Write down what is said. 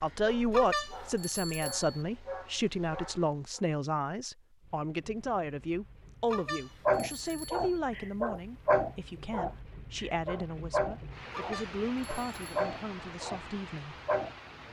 "I'll tell you what," said the Psammead suddenly, shooting out its long snail's eyes. "I'm getting tired of you. All of you. You shall say whatever you like in the morning, if you can," she added in a whisper. It was a gloomy party that went home for the soft evening.